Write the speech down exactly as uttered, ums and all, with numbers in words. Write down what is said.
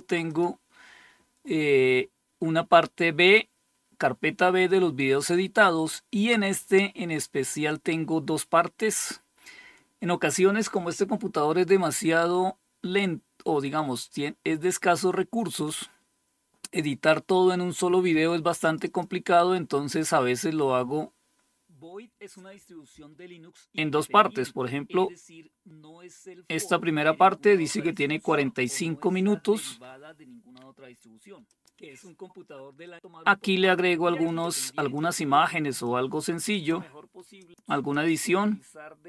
tengo eh, una parte B, carpeta B de los videos editados, y en este en especial tengo dos partes. En ocasiones, como este computador es demasiado lento, o digamos es de escasos recursos, editar todo en un solo video es bastante complicado, entonces a veces lo hago. Void es una distribución de Linux en dos partes. Por ejemplo, es decir, no es el esta primera parte dice que tiene cuarenta y cinco minutos. De ninguna otra distribución, que es un computador de la... Aquí le agrego algunos, algunas imágenes o algo sencillo, alguna edición.